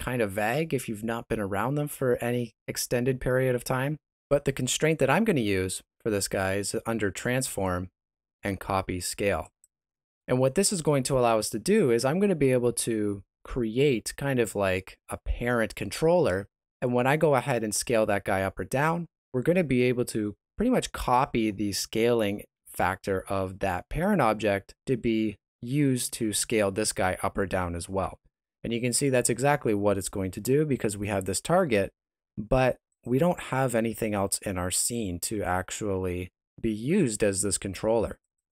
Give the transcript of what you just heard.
kind of vague if you've not been around them for any extended period of time. But the constraint that I'm going to use for this guy is under transform and copy scale. And what this is going to allow us to do is I'm going to be able to create kind of like a parent controller. And when I go ahead and scale that guy up or down, we're going to be able to pretty much copy the scaling factor of that parent object to be used to scale this guy up or down as well. And you can see that's exactly what it's going to do because we have this target, but we don't have anything else in our scene to actually be used as this controller.